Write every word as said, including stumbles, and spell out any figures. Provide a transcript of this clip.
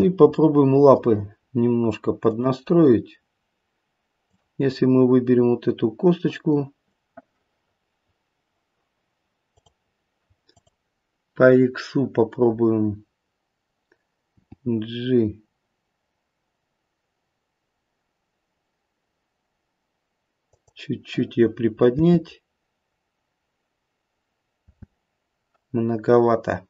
И попробуем лапы немножко поднастроить. Если мы выберем вот эту косточку по иксу, попробуем G. Чуть-чуть ее приподнять. Многовато.